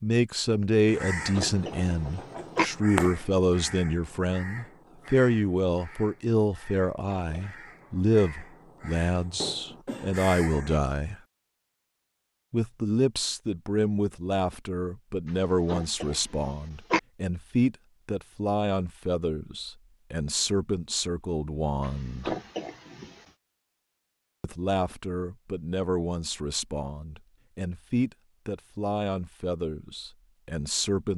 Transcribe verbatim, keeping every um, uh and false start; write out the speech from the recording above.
Make someday a decent end, shrewder fellows than your friend. Fare you well, for ill fare I. Live, lads, and I will die. With the lips that brim with laughter but never once respond, and feet that fly on feathers, and serpent-circled wand. With laughter but never once respond, and feet that fly on feathers, and serpent